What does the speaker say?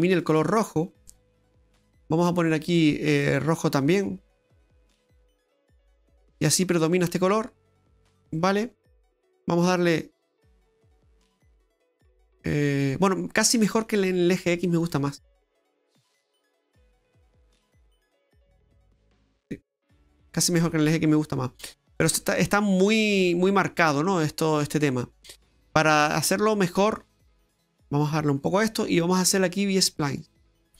Mira el color rojo. Vamos a poner aquí rojo también. Y así predomina este color. Vale. Vamos a darle... bueno, casi mejor que en el eje X, me gusta más. Sí. Casi mejor que en el eje X, me gusta más. Pero está muy marcado, ¿no? Este tema. Para hacerlo mejor, vamos a darle un poco a esto y vamos a hacer aquí V-Splines.